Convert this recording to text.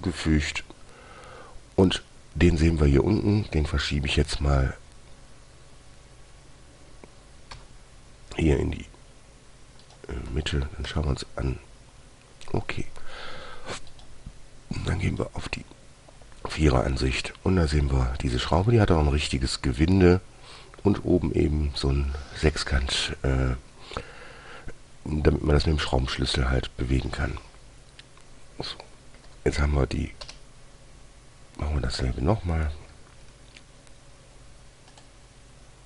gefügt. Und den sehen wir hier unten. Den verschiebe ich jetzt mal hier in die Mitte. Dann schauen wir uns an. Okay. Und dann gehen wir auf die Vierer-Ansicht. Und da sehen wir diese Schraube. Die hat auch ein richtiges Gewinde. Und oben eben so ein Sechskant, damit man das mit dem Schraubenschlüssel halt bewegen kann. So. Jetzt haben wir die. Machen wir dasselbe nochmal.